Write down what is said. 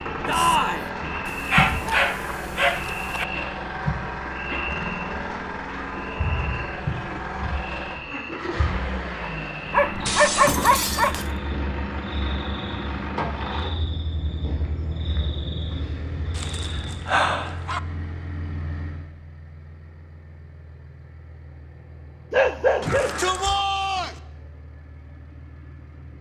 Die!